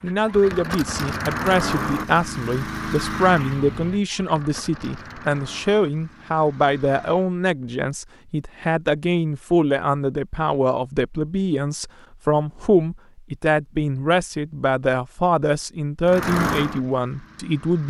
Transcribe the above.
In Alto degli Abissi, aggressively assembling, describing the condition of the city, and showing how by their own negligence it had again fallen under the power of the plebeians, from whom it had been wrested by their fathers in 1381. It would